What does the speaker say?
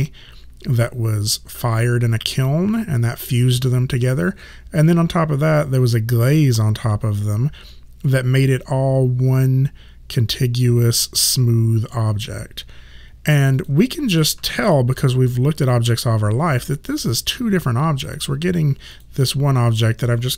that was fired in a kiln, and that fused them together. And then on top of that, there was a glaze on top of them that made it all one contiguous, smooth object. And we can just tell, because we've looked at objects all of our life, that this is two different objects. We're getting this one object that I've just